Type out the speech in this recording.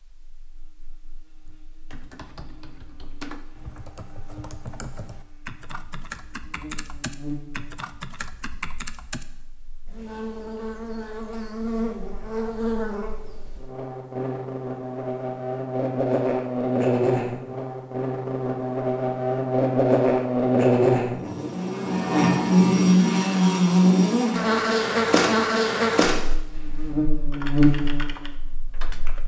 (no speech)